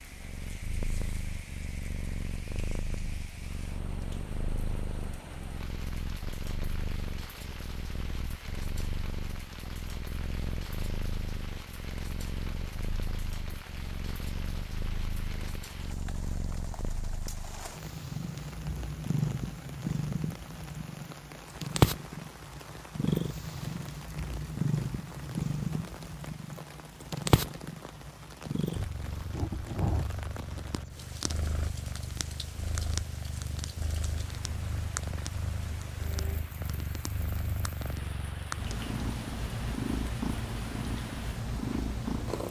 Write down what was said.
(no speech)